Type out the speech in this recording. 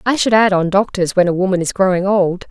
I should add on doctors when a woman is growing old.